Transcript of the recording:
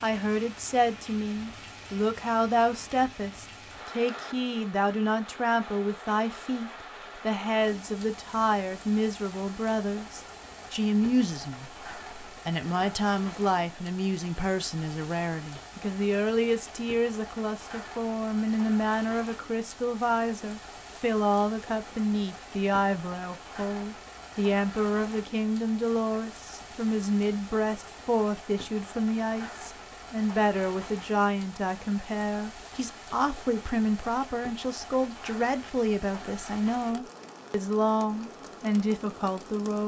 I heard it said to me, 'Look how thou steppest; take heed thou do not trample with thy feet the heads of the tired, miserable brothers.'" "She amuses me, and at my time of life an amusing person is a rarity." "'Because the earliest tears a cluster form, and in the manner of a crystal visor fill all the cup beneath the eyebrow hole. The emperor of the kingdom, Dolorous, from his mid breast forth issued from the ice, and better with a giant I compare." "She's awfully prim and proper, and she'll scold dreadfully about this, I know." "'Tis long and difficult the road.